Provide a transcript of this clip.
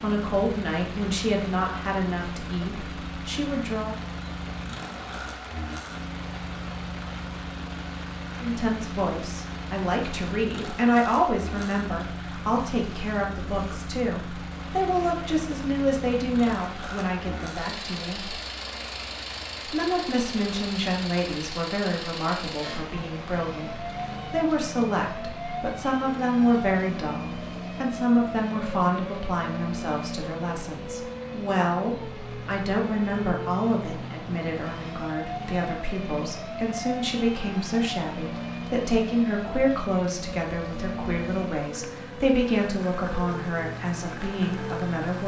On a cold night, when she had not had enough to eat, she would draw intense voice. I like to read, and I always remember. I'll take care of the books, too. They will look just as new as they do now, when I give them back to you. None of Miss Minchin's young ladies were very remarkable for being brilliant. They were select, but some of them were very dull, and some of them were fond of applying themselves to their lessons. Well, I don't remember all of it, admitted Ermengarde, the other pupils, and soon she became so shabby that, taking her queer clothes together with her queer little ways, they began to look upon her as a being of another world.